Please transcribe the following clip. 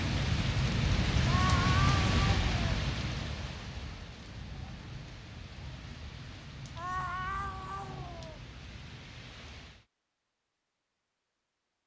(no speech)